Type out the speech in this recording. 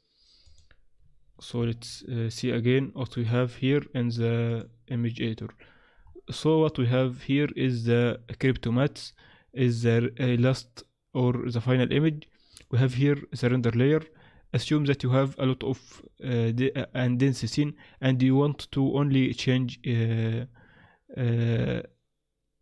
So let's see again what we have here in the image editor. So what we have here is the CryptoMats, is the last or the final image. We have here the render layer. Assume that you have a lot of dense scene and you want to only change